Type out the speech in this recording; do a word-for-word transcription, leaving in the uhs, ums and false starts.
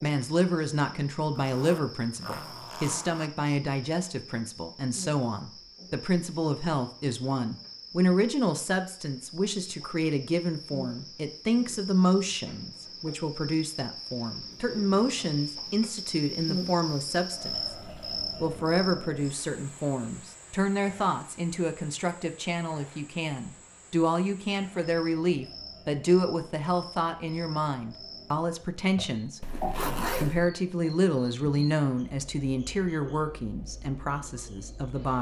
Man's liver is not controlled by a liver principle, his stomach by a digestive principle, and so on. The principle of health is one. When original substance wishes to create a given form, it thinks of the motions which will produce that form. Certain motions institute in the formless substance will forever produce certain forms. Turn their thoughts into a constructive channel if you can. Do all you can for their relief, but do it with the health thought in your mind. All its pretensions, comparatively little is really known as to the interior workings and processes of the body.